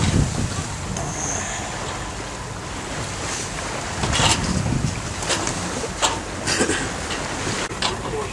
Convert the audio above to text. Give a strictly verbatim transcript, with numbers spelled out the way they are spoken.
(no speech)